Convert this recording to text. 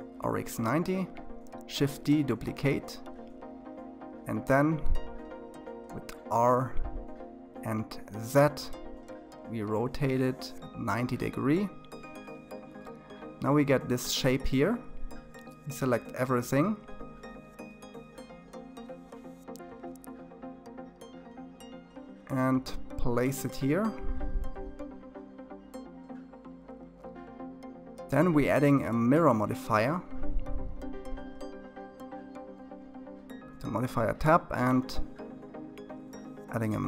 RX90, Shift D, duplicate, and then with R and Z we rotate it 90 degrees. Now we get this shape here. We select everything. And place it here. Then we're adding a mirror modifier. The modifier tab and adding a